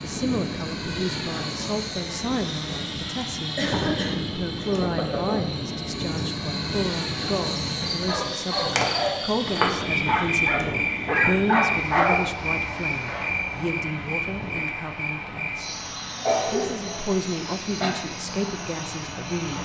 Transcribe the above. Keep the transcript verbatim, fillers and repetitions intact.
A similar colour produced by sulfate cyanide of potassium when chloride of iron is discharged by chloride of gold in a fluorescent sublimate. Coal gas has an offensive odor, burns with a yellowish-white flame, yielding water and carbonic acid. Cases of poisoning often due to escape of gas into the wind